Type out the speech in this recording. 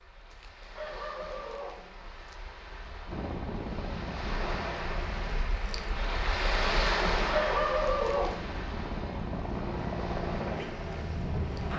(no speech)